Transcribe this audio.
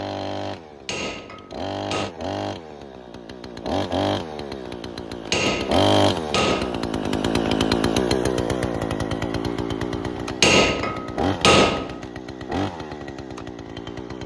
(no speech)